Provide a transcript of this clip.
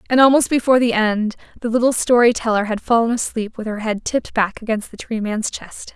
And almost before the end, the little storyteller had fallen asleep with her head tipped back against the tree man's chest.